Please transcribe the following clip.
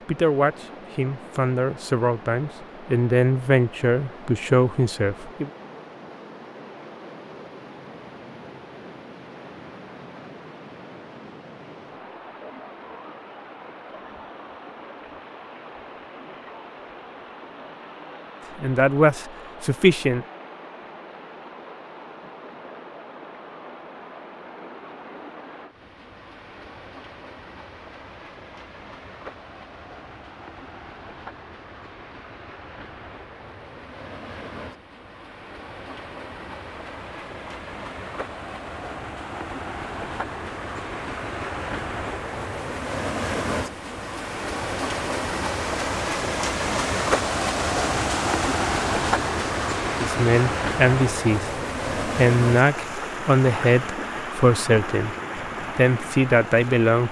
Peter watched him thunder several times and then ventured to show himself. And that was sufficient. Men and disease, and knock on the head for certain. Then see that I belong